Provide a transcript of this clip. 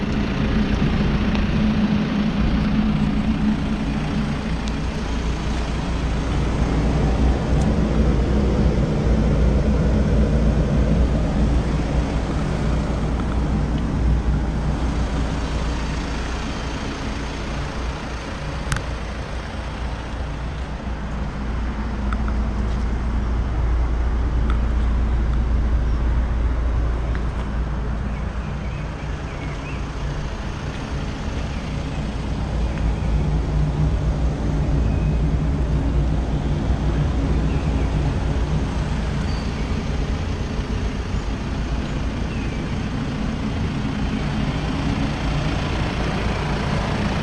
(no speech)